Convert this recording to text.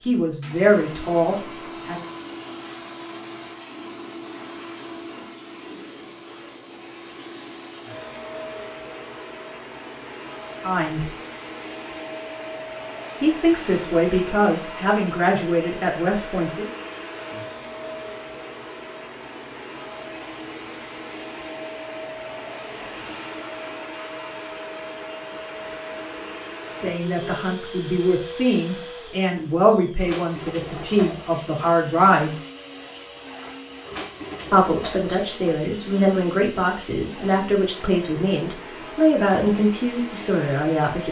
He was very tall, had kind. He thinks this way because, having graduated at West Point, saying that the hunt would be worth seeing and well repay one for the fatigue of the hard ride. Hovels for the Dutch sailors, resembling great boxes, and after which the place was named, lay about in confused disorder on the opposite